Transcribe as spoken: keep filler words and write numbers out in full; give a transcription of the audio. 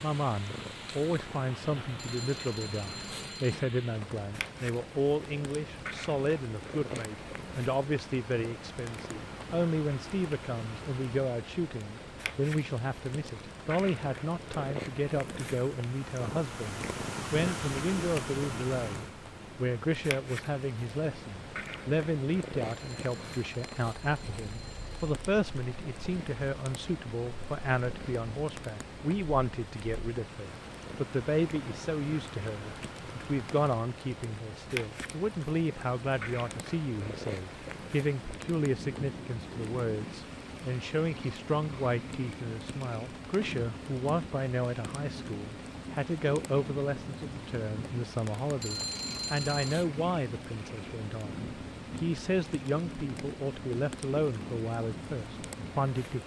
Come on, always find something to be miserable about. They said in that plan. They were all English, solid and of good make, and obviously very expensive. Only when Steva comes and we go out shooting, then we shall have to miss it. Dolly had not time to get up to go and meet her husband, when from the window of the room below, where Grisha was having his lesson, Levin leaped out and helped Grisha out after him. For the first minute it seemed to her unsuitable for Anna to be on horseback. We wanted to get rid of her, but the baby is so used to her that we've gone on keeping her still. You wouldn't believe how glad we are to see you, he said, giving peculiar significance to the words, and showing his strong white teeth in a smile. Grisha, who was by now at a high school, had to go over the lessons of the term in the summer holidays. And I know why, the princess went on. He says that young people ought to be left alone for a while at first, funded to